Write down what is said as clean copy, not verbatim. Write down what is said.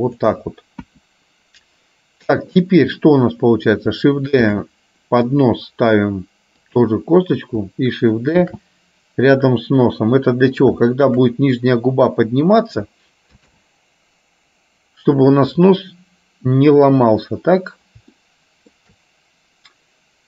Вот так вот. Так, теперь что у нас получается? Shift-D под нос ставим тоже косточку. И Shift-D рядом с носом. Это для чего? Когда будет нижняя губа подниматься, чтобы у нас нос не ломался. Так.